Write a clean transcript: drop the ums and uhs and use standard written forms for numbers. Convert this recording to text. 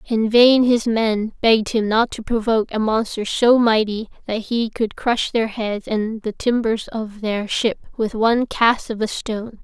In vain his men begged him not to provoke a monster so mighty that he could crush their heads and the timbers of their ship with one cast of a stone.